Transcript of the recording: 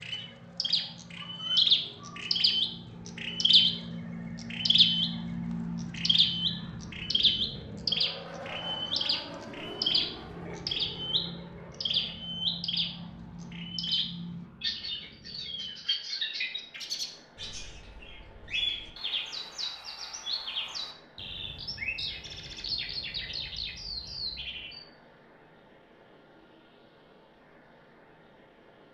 (no speech)